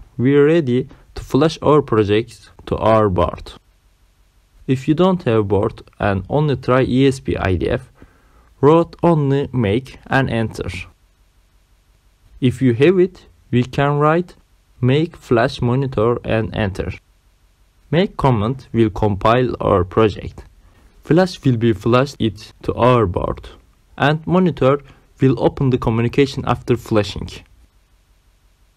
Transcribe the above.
we're ready to flash our projects to our board. If you don't have board and only try ESP IDF, write only make and enter. If you have it, we can write make flash monitor and enter. Make command will compile our project. Flash will be flashed it to our board, and monitor will open the communication after flashing.